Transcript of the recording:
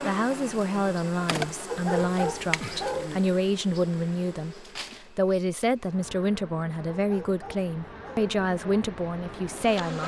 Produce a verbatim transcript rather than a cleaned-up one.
The houses were held on lives, and the lives dropped, and your agent wouldn't renew them, though it is said that Mister Winterbourne had a very good claim. Hey Giles Winterbourne, if you say I might.